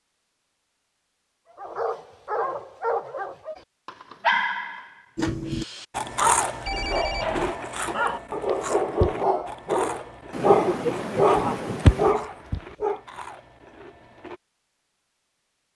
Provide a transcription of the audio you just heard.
(no speech)